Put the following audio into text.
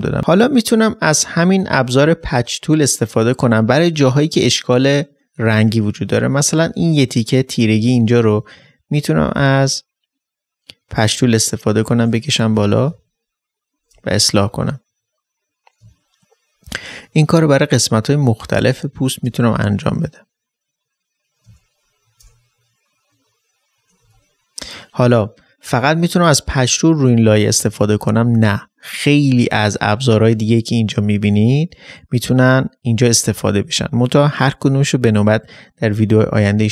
دادم. حالا میتونم از همین ابزار پچ تول استفاده کنم برای جاهایی که اشکال رنگی وجود داره. مثلا این یه تیکه تیرگی اینجا رو میتونم از پچ تول استفاده کنم، بکشم بالا و اصلاح کنم. این کار رو برای قسمت‌های مختلف پوست میتونم انجام بدم. حالا فقط میتونم از پچ تول روی این لایه استفاده کنم؟ نه، خیلی از ابزارهای دیگه که اینجا میبینید میتونن اینجا استفاده بشن. منتها هر کدومشو به نوبت در ویدیو آینده